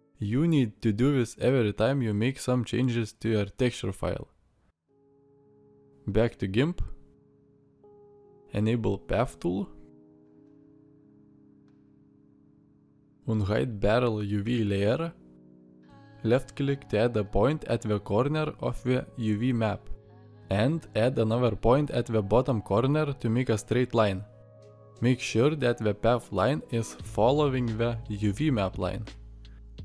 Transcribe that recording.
You need to do this every time you make some changes to your texture file. Back to GIMP. Enable Path tool. Unhide barrel UV layer. Left click to add a point at the corner of the UV map. And add another point at the bottom corner to make a straight line. Make sure that the path line is following the UV map line.